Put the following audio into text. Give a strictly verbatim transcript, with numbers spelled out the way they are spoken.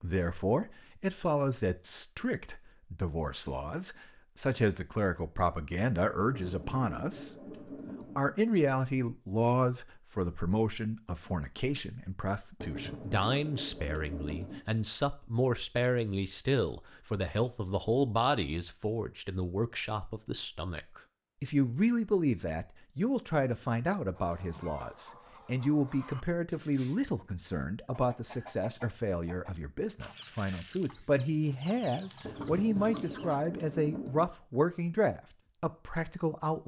Therefore, it follows that strict divorce laws, such as the clerical propaganda urges upon us, are in reality laws for the promotion of fornication and prostitution. Dine sparingly, and sup more sparingly still, for the health of the whole body is forged in the workshop of the stomach. If you really believe that, you will try to find out about his laws, and you will be comparatively little concerned about the success or failure of your business. Final truth. But he has what he might describe as a rough working draft, a practical outline